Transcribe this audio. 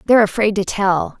They're afraid to tell.